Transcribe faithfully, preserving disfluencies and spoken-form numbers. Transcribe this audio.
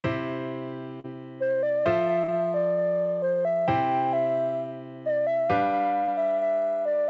(no speech)